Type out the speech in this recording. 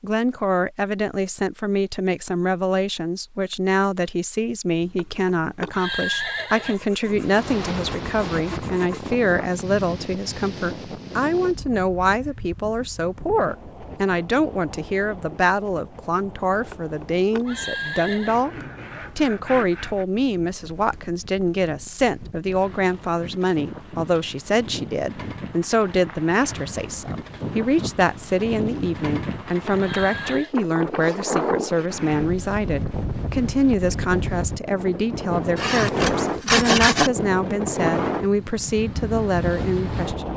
Glencore evidently sent for me to make some revelations, which now that he sees me he cannot accomplish. I can contribute nothing to his recovery, and I fear as little to his comfort. I want to know why the people are so poor, and I don't want to hear of the battle of Clontarf or the Danes at Dundalk. Tim Corey told me Mrs. Watkins didn't get a cent of the old grandfather's money, although she said she did, and so did the master say so. He reached that city in the evening, and from a directory he learned where the Secret Service man resided. Continue this contrast to every detail of their characters, but enough has now been said, and we proceed to the letter in question.